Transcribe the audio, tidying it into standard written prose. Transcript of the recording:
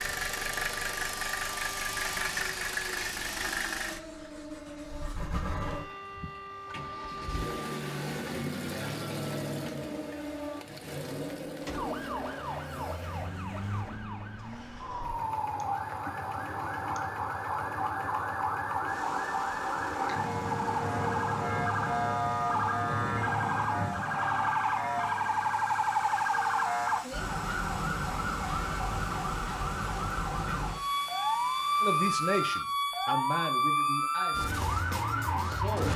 Of this nation, a man with the eyes of soul.